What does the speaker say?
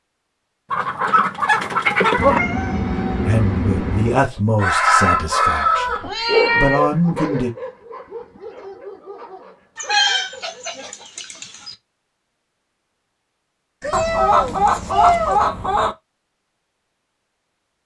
And with the utmost satisfaction, but on condition.